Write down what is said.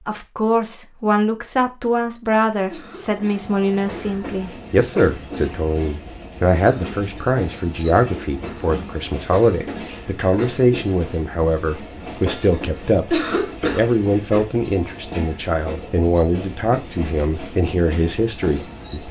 "Of course, one looks up to one's brother," said Miss Molyneux simply. "Yes, sir," said Toline. "And I had the first prize for geography before the Christmas holidays." The conversation with him, however, was still kept up, for everyone felt an interest in the child and wanted to talk to him and hear his history.